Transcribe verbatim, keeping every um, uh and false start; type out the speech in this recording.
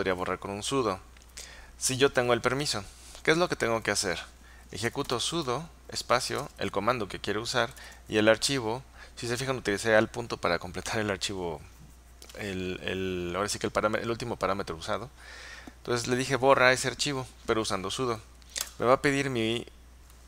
podría borrar con un sudo si yo tengo el permiso. ¿Qué es lo que tengo que hacer? Ejecuto sudo, espacio, el comando que quiero usar y el archivo. Si se fijan, utilicé al punto para completar el archivo, el, el, ahora sí que el, el último parámetro usado. Entonces le dije borra ese archivo, pero usando sudo. Me va a pedir mi